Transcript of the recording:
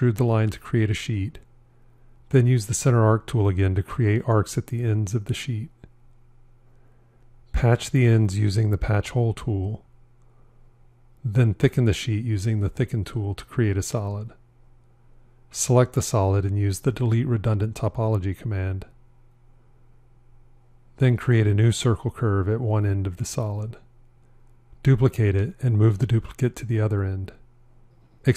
extrude the line to create a sheet. Then use the center arc tool again to create arcs at the ends of the sheet. Patch the ends using the patch hole tool. Then thicken the sheet using the thicken tool to create a solid. Select the solid and use the delete redundant topology command. Then create a new circle curve at one end of the solid. Duplicate it and move the duplicate to the other end.